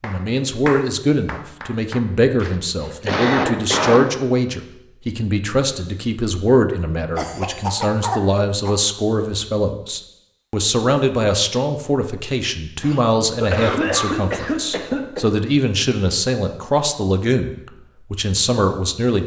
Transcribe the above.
When a man's word is good enough to make him beggar himself in order to discharge a wager, he can be trusted to keep his word in a matter which concerns the lives of a score of his fellows. Was surrounded by a strong fortification 2.5 miles in circumference, so that even should an assailant cross the lagoon, which in summer was nearly